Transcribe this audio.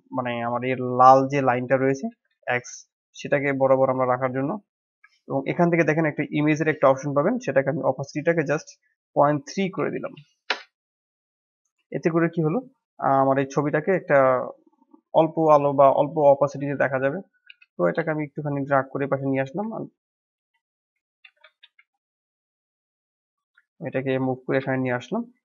মানে আমার এর লাল যে লাইনটা রয়েছে এক্স, সেটাকে বরাবর আমরা রাখার জন্য, এবং এখান থেকে দেখেন একটা ইমেজের একটা অপশন পাবেন, সেটাকে আমি অপাসিটিটাকে জাস্ট 0.3 করে দিলাম। এতে করে কি হলো, আমার এই ছবিটাকে একটা অল্প আলো বা অল্প অপাসিটিতে দেখা যাবে। তো এটাকে আমি একটুখানি ড্র্যাগ করে পাশে নিয়ে আসলাম, এটাকে মুভ করে এখানে নিয়ে আসলাম।